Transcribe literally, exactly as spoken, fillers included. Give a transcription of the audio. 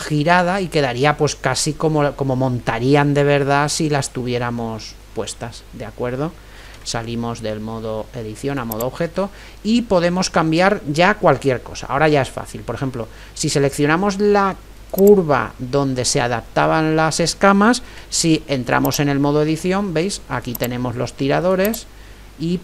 girada y quedaría pues casi como, como montarían de verdad si las tuviéramos puestas, ¿de acuerdo? Salimos del modo edición a modo objeto y podemos cambiar ya cualquier cosa. Ahora ya es fácil. Por ejemplo, si seleccionamos la curva donde se adaptaban las escamas, si entramos en el modo edición, veis, aquí tenemos los tiradores y